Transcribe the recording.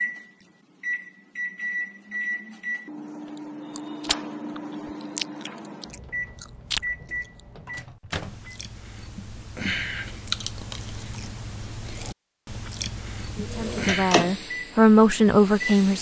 Her emotion overcame her